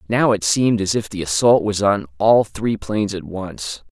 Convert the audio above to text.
Now it seemed as if the assault was on all 3 planes at once.